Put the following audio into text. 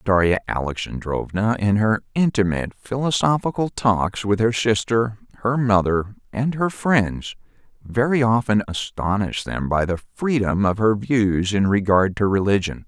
Darya Alexandrovna, in her intimate philosophical talks with her sister, her mother, and her friends, very often astonished them by the freedom of her views in regard to religion.